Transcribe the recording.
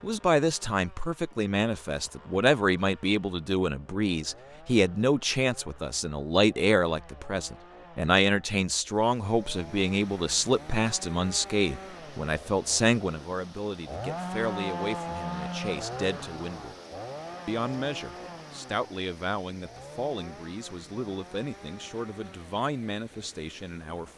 It was by this time perfectly manifest that whatever he might be able to do in a breeze, he had no chance with us in a light air like the present, and I entertained strong hopes of being able to slip past him unscathed when I felt sanguine of our ability to get fairly away from him in a chase dead to windward. Beyond measure, stoutly avowing that the falling breeze was little if anything short of a divine manifestation in our